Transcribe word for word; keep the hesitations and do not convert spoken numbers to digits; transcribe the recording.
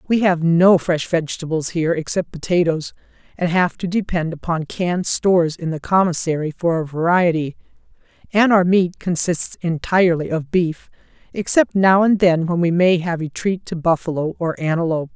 We have no fresh vegetables here except potatoes, and have to depend upon canned stores in the commissary for a variety. And our meat consists entirely of beef, except now and then when we may have a treat to buffalo or antelope.